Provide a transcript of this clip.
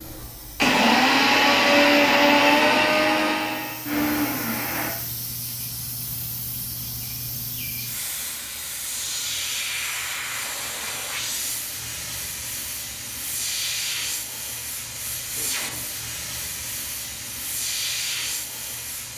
(no speech)